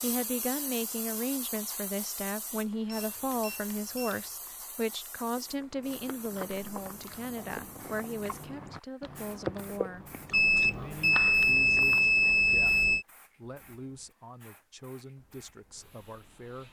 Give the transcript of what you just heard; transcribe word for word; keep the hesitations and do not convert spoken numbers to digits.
He had begun making arrangements for this step when he had a fall from his horse, which caused him to be invalided home to Canada, where he was kept till the close of the war. Death let loose on the chosen districts of our fair